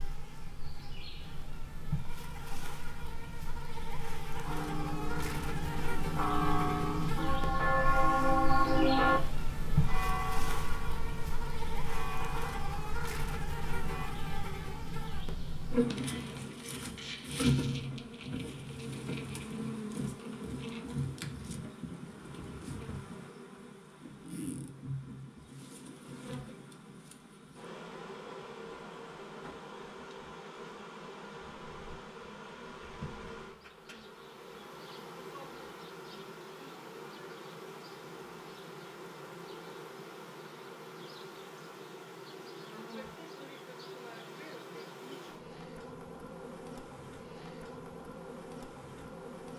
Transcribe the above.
(no speech)